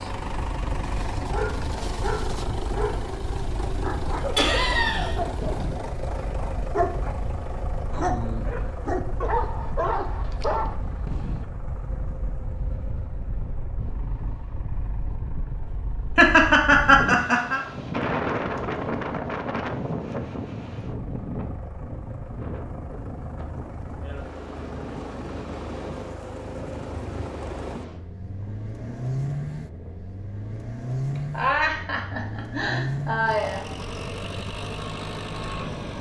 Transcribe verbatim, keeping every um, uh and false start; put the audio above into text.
Ah, yeah.